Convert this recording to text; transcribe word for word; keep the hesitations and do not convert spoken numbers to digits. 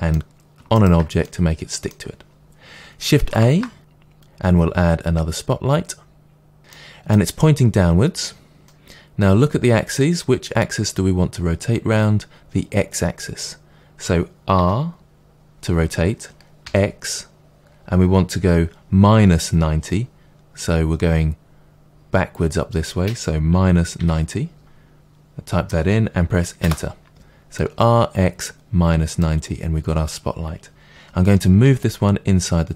and on an object to make it stick to it. Shift A, and we'll add another spotlight, and it's pointing downwards. Now look at the axes. Which axis do we want to rotate round? The x-axis. So R to rotate, X, and we want to go minus ninety, so we're going backwards up this way, so minus ninety. I'll type that in and press enter. So R X minus ninety, and we've got our spotlight. I'm going to move this one inside the